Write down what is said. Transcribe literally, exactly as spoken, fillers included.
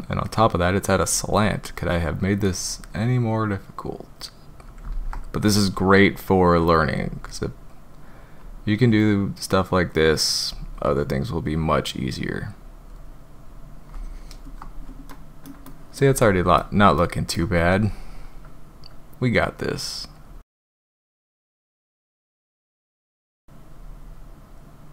And on top of that, it's at a slant. Could I have made this any more difficult? But this is great for learning, because if you can do stuff like this, other things will be much easier. See, it's already not looking too bad. We got this.